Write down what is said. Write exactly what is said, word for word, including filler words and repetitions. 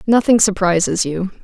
Nothing surprises you.